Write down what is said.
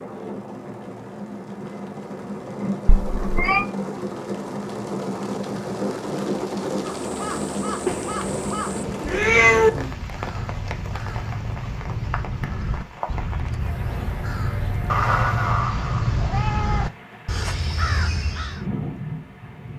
(no speech)